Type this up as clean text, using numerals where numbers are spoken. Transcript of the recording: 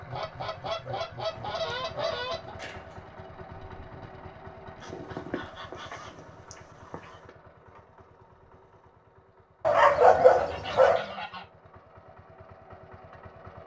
(no speech)